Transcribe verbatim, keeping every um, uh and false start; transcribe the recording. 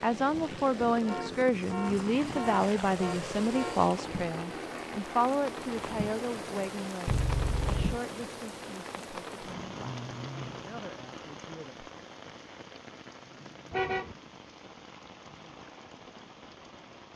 As on the foregoing excursion, you leave the valley by the Yosemite Falls Trail and follow it to the Tioga Wagon Lake, a short distance east of Porcupine. Now they're actually doing it.